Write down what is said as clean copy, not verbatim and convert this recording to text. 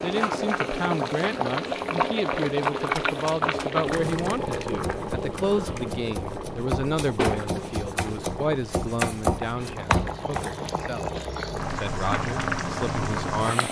They didn't seem to pound Grant much, and he appeared able to put the ball just about where he wanted to. At the close of the game, there was another boy on the field who was quite as glum and downcast as Hooker himself, said Roger, slipping his arm